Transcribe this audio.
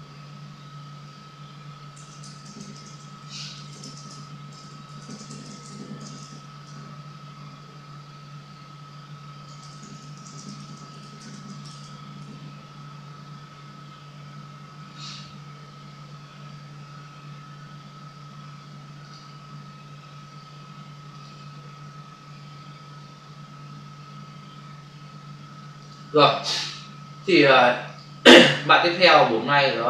Rồi thì bạn tiếp theo 4 ngày đó